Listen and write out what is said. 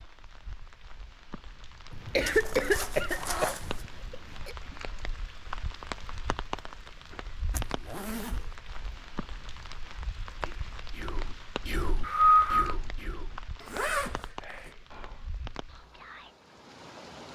(no speech)